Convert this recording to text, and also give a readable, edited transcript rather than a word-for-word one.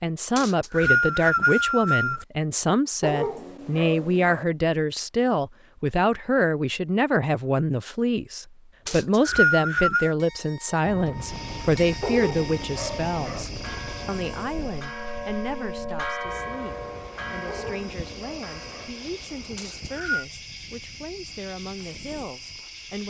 And some upbraided the dark witch woman, and some said, "Nay, we are her debtors still. Without her we should never have won the fleece." But most of them bit their lips in silence, for they feared the witch's spells. On the island, and never stops to sleep, and as strangers land, he leaps into his furnace, which flames there among the hills, and